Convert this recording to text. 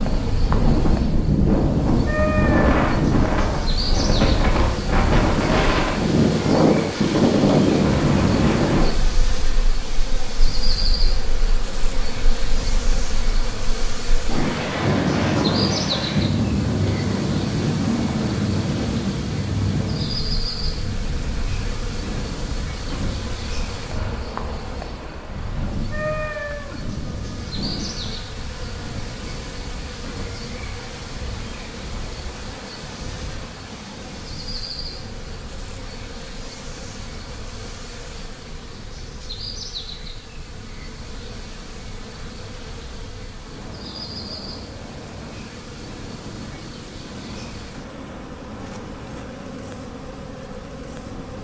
(no speech)